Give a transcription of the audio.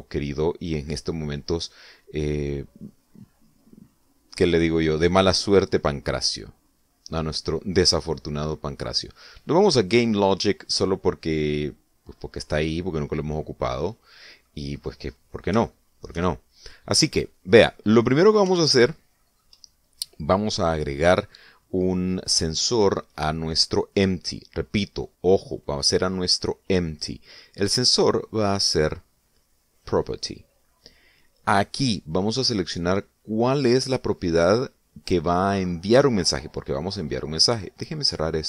querido, y en estos momentos, ¿qué le digo yo? De mala suerte, Pancracio. A nuestro desafortunado Pancracio. Nos vamos a Game Logic solo porque está ahí, porque nunca lo hemos ocupado. Y pues que, ¿por qué no? ¿Por qué no? Así que, vea, lo primero que vamos a hacer, vamos a agregar un sensor a nuestro empty. Repito, ojo, va a ser a nuestro empty. El sensor va a ser property. Aquí vamos a seleccionar cuál es la propiedad que va a enviar un mensaje, porque vamos a enviar un mensaje. Déjenme cerrar